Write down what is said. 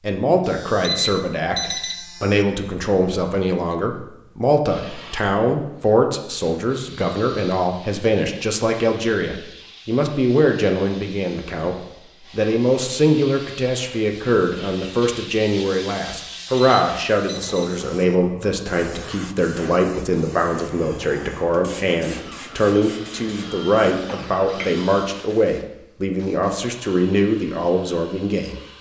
"And Malta!" cried Servadac, unable to control himself any longer. "Malta, town, forts, soldiers, governor, and all, has vanished, just like Algeria." "You must be aware, gentlemen," began the Count, "that a most singular catastrophe occurred on the 1st of January last." "Hurrah!" shouted the soldiers, unable this time to keep their delight within the bounds of military decorum, and, turning to the right about, they marched away, leaving the officers to renew the all-absorbing game.